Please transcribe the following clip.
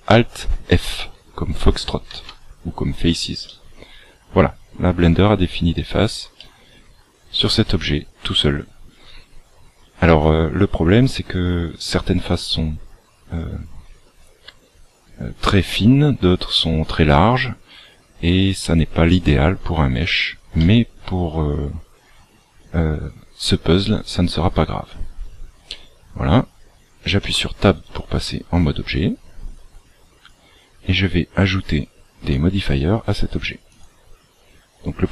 Alt F, comme Foxtrot, ou comme Faces. Voilà, là Blender a défini des faces sur cet objet, tout seul. Alors le problème c'est que certaines faces sont très fines, d'autres sont très larges, et ça n'est pas l'idéal pour un mesh, mais pour ce puzzle, ça ne sera pas grave. Voilà, j'appuie sur Tab pour passer en mode objet, et je vais ajouter des modifiers à cet objet. Donc le